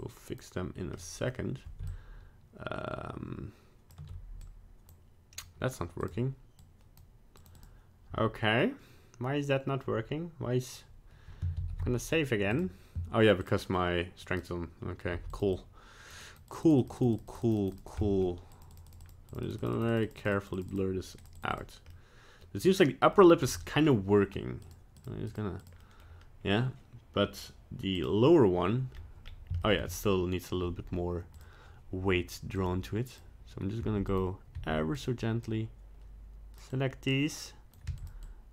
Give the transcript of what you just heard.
We'll fix them in a second. That's not working. Okay, why is that not working? Why is... I'm gonna save again. Oh yeah, because my strength's on. Okay, cool. Cool. I'm just gonna very carefully blur this out. It seems like the upper lip is kind of working. I'm just gonna... Yeah, but the lower one... Oh yeah, it still needs a little bit more weight drawn to it. So I'm just gonna go ever so gently. Select these.